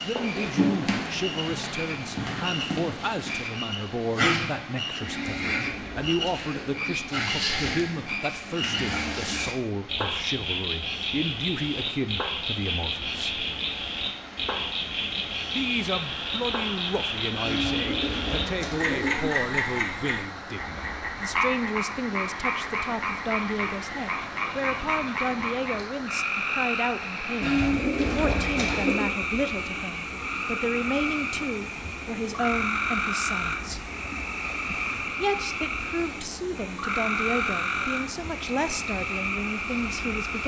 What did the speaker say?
Then did you, chivalrous Terence, hand forth as to the manner bore that nectar's petal, and you offered the crystal cup to him that thirsted the soul of chivalry, in beauty akin to the immortals. He's a bloody ruffian, I say, to take away poor little Willie Digman. The stranger's fingers touched the top of Don Diego's head, whereupon Don Diego winced and cried out in pain. 14 of them mattered little to him, but the remaining 2 were his own and his son's. Yet it proved soothing to Don Diego, being so much less startling than the things he was beginning